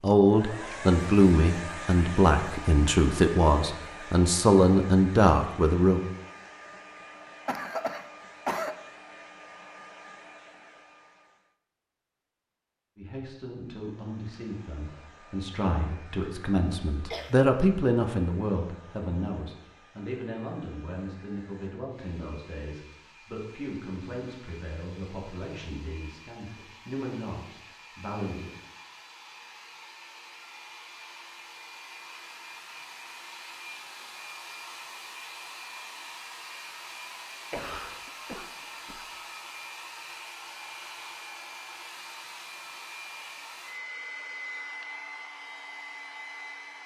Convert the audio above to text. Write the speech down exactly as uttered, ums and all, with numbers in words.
Old and gloomy and black in truth it was, and sullen and dark were the room. We hasten to undeceive them and strive to its commencement. There are people enough in the world, heaven knows, and even in London where Mister Nickleby dwelt in those days, but few complaints prevail of the population being scanty. New and not, valued.